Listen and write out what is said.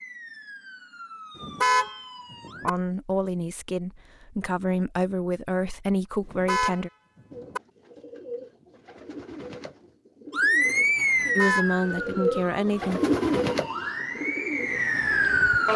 On all in his skin and cover him over with earth, and he cooked very tender. He was a man that didn't care anything.